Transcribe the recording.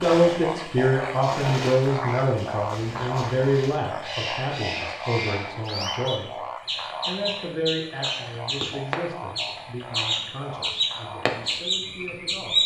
So its spirit often grows melancholy in the very lack of happiness over its own joy, and that the very action of its existence becomes conscious of the futility of it all.